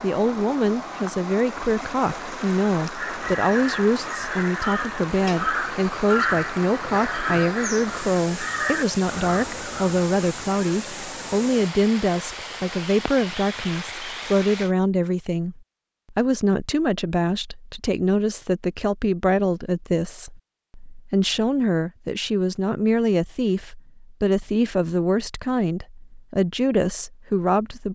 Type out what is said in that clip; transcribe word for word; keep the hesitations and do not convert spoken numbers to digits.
The old woman has a very queer cock, I know, that always roosts on the top of her bed, and crows like no cock I ever heard crow. It was not dark, although rather cloudy. Only a dim dusk, like a vapor of darkness, floated around everything. I was not too much abashed to take notice that the Kelpie bridled at this, and shown her that she was not merely a thief, but a thief of the worst kind, a Judas who robbed the